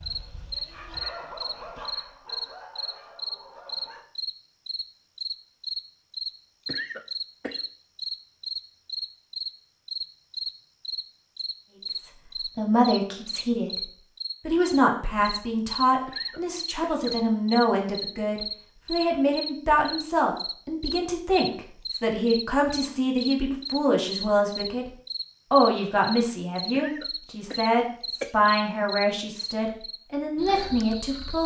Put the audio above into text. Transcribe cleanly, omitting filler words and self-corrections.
The mother keeps heated. But he was not past being taught, and his troubles had done him no end of good, for they had made him doubt himself, and begin to think, so that he had come to see that he had been foolish as well as wicked. "Oh, you've got Missy, have you?" she said, spying her where she stood, and then lifting it to pull